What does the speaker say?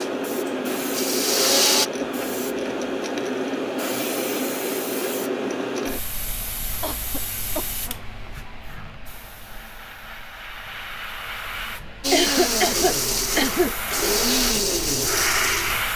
(no speech)